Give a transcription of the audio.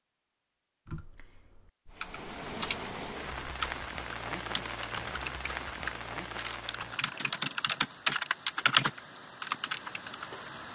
(no speech)